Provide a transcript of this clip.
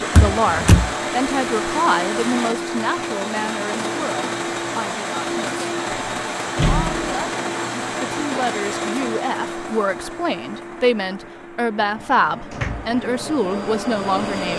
The lark then tried to reply in the most natural manner in the world. I do not know. On the other hand, the two letters UF were explained. They meant Urbain Fab, and Ursule was no longer named